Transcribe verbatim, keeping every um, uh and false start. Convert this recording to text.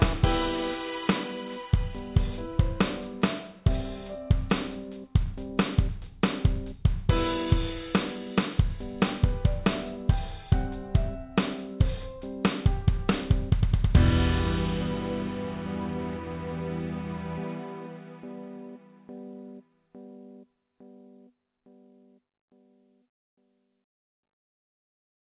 (no speech)